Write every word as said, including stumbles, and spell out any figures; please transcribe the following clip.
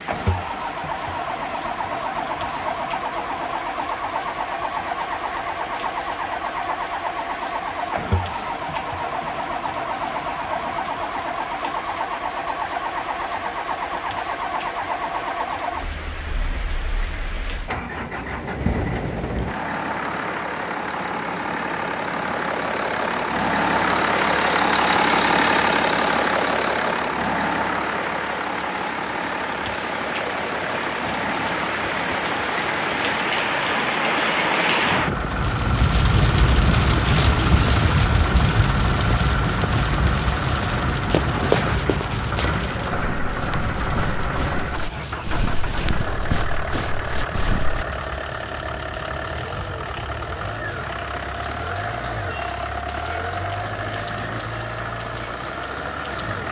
(no speech)